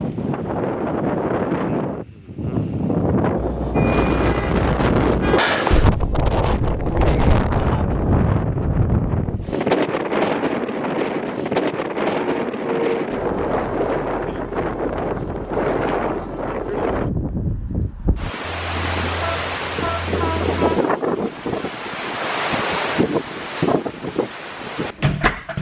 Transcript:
(no speech)